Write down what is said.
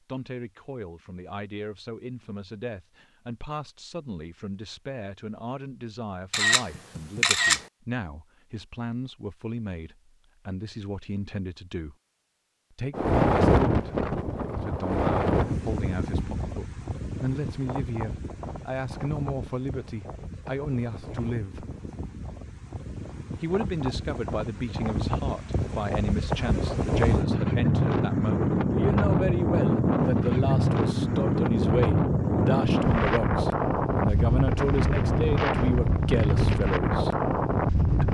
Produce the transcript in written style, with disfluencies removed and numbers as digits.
Dante recoiled from the idea of so infamous a death, and passed suddenly from despair to an ardent desire for life and liberty. Now his plans were fully made, and this is what he intended to do. "Take me this hand," said Don Juan, holding out his pocketbook, "and let me live here. I ask no more for liberty. I only ask to live." He would have been discovered by the beating of his heart if by any mischance the jailers had entered at that moment. "You know very well that the last was stopped on his way, dashed on the rocks, and the governor told us next day that we were careless fellows."